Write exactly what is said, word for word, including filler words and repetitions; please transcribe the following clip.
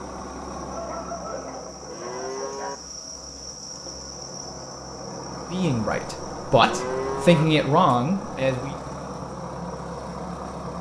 Being right, but thinking it wrong as we